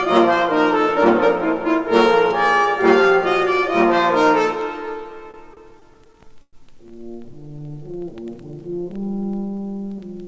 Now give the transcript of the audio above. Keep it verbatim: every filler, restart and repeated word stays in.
(no speech)